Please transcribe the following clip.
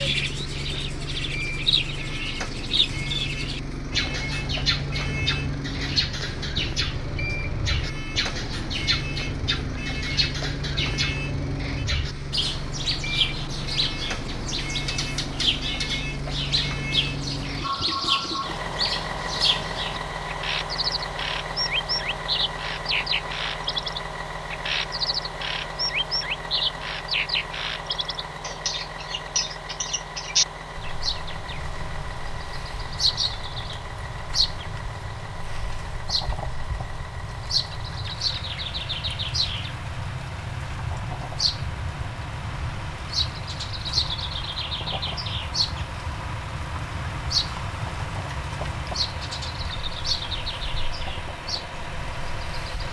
(no speech)